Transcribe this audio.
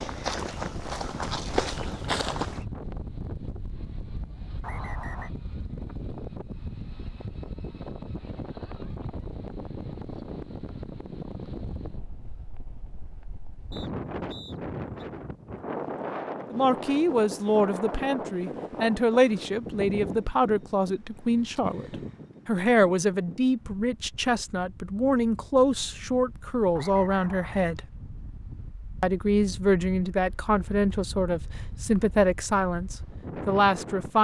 The Marquis was Lord of the Pantry, and her ladyship Lady of the Powder Closet to Queen Charlotte. Her hair was of a deep, rich chestnut, but worn in close, short curls all round her head, by degrees verging into that confidential sort of sympathetic silence, the last refined